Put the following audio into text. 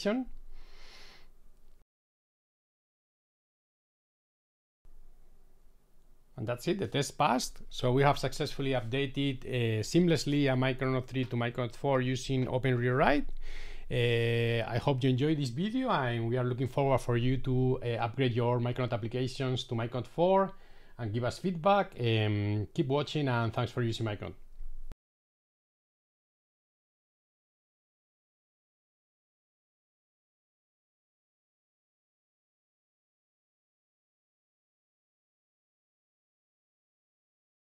And that's it, the test passed. So we have successfully updated seamlessly a Micronaut 3 to Micronaut 4 using OpenRewrite. I hope you enjoyed this video, and we are looking forward for you to upgrade your Micronaut applications to Micronaut 4 and give us feedback. Keep watching, and thanks for using Micronaut.